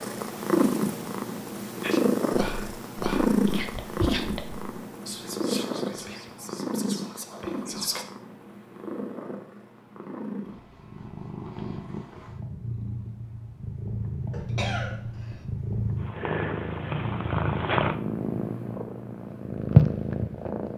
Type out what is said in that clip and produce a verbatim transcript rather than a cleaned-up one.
(no speech)